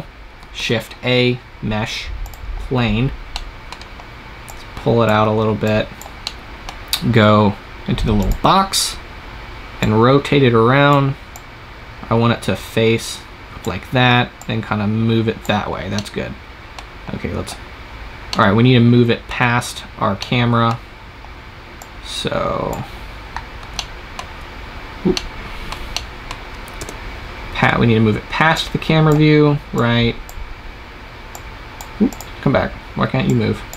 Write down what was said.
Shift A, mesh, plane. Let's pull it out a little bit. Go into the little box and rotate it around. I want it to face like that and kind of move it that way. That's good. Okay, all right, we need to move it past our camera. So, we need to move it past the camera view, right? Come back. Why can't you move?